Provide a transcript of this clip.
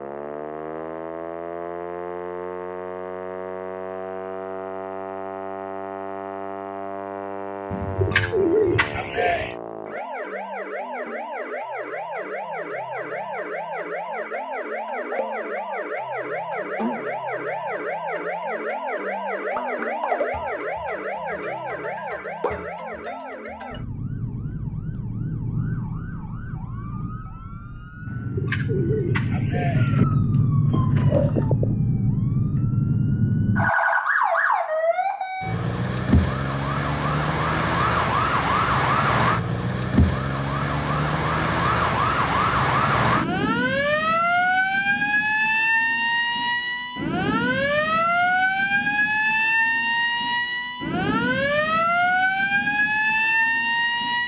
(no speech)